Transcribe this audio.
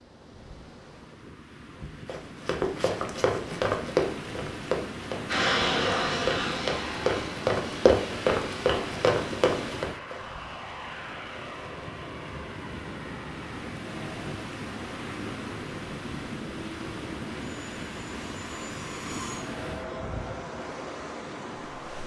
(no speech)